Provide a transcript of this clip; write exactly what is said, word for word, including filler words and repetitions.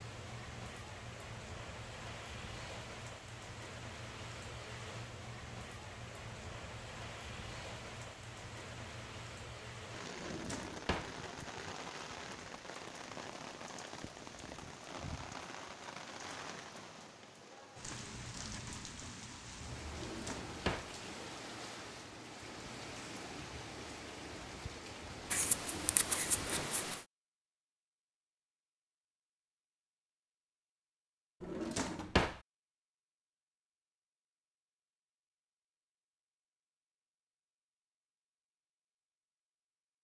(no speech)